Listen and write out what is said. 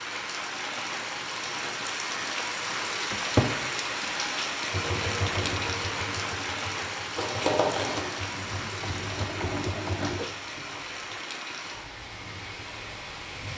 (no speech)